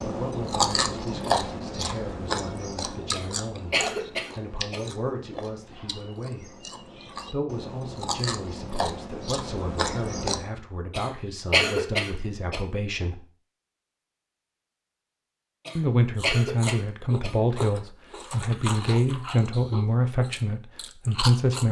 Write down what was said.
What was these qualities to Herod was not known to the general, and upon what words it was that he went away. Though it was also generally supposed that whatsoever Herod did afterward about his son was done with his approbation. In the winter, Prince Andrew had come to Bald Hills, and had been gay, gentle, and more affectionate than Princess Mary